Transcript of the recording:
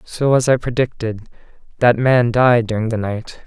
So as I predicted, that man died during the night.